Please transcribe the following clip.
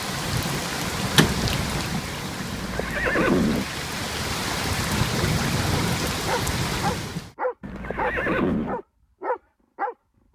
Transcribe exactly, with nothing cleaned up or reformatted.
(no speech)